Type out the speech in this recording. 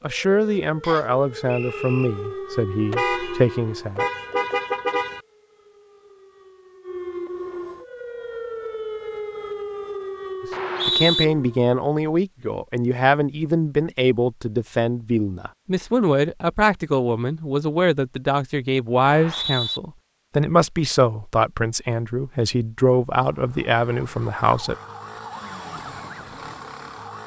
"Assure the Emperor Alexander from me," said he, taking his hat. The campaign began only a week ago, and you haven't even been able to defend Vilna. Miss Winwood, a practical woman, was aware that the doctor gave wise counsel. Then it must be so, thought Prince Andrew, as he drove out of the avenue from the house at